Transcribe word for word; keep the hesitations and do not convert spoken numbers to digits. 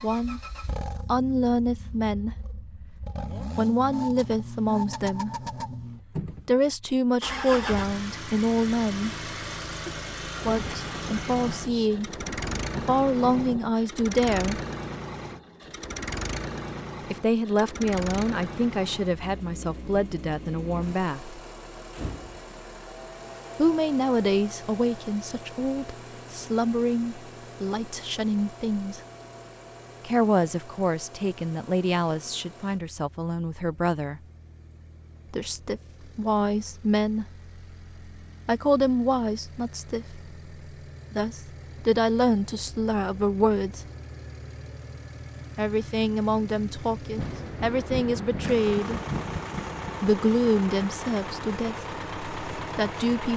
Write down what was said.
one unlearneth men, when one liveth amongst them. There is too much foreground in all men. What can far-seeing, far-longing eyes do there? If they had left me alone, I think I should have had myself bled to death in a warm bath. Who may nowadays awaken such old, slumbering, light-shunning things? Care was, of course, taken that Lady Alice should find herself alone with her brother. They're stiff, wise men. I call them wise, not stiff. Thus did I learn to slur over words. Everything among them talketh, everything is betrayed. The gloom themselves to death, that do people